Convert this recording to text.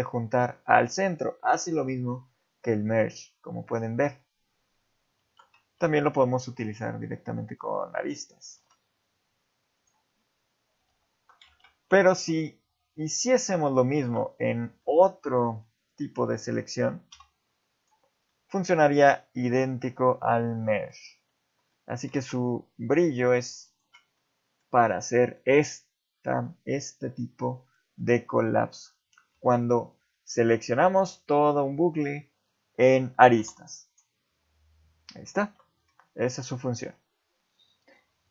juntar al centro. Hace lo mismo que el merge, como pueden ver. También lo podemos utilizar directamente con aristas. Pero si hiciésemos lo mismo en otro tipo de selección, funcionaría idéntico al merge. Así que su brillo es para hacer este tipo de colapso. Cuando seleccionamos todo un bucle en aristas. Ahí está. Esa es su función.